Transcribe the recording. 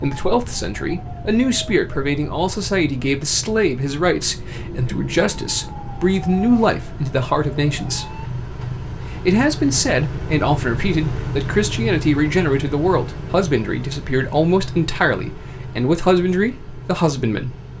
In the 12th century, a new spirit pervading all society gave the slave his rights, and through justice, breathed new life into the heart of nations. It has been said, and often repeated, that Christianity regenerated the world. Husbandry disappeared almost entirely, and with husbandry, the husbandman.